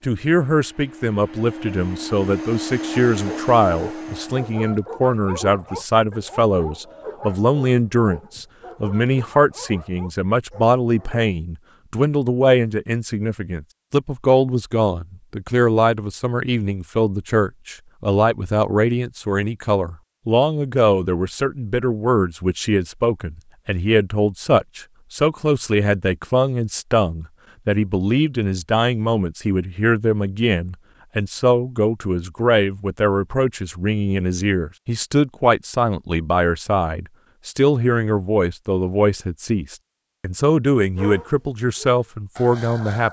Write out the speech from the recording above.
To hear her speak them uplifted him so that those 6 years of trial, of slinking into corners out of the sight of his fellows, of lonely endurance, of many heart-sinkings and much bodily pain, dwindled away into insignificance. The slip of gold was gone. The clear light of a summer evening filled the church, a light without radiance or any color. Long ago there were certain bitter words which she had spoken, and he had told such, so closely had they clung and stung, that he believed in his dying moments he would hear them again, and so go to his grave with their reproaches ringing in his ears. He stood quite silently by her side, still hearing her voice, though the voice had ceased. In so doing you had crippled yourself and foregone the happiness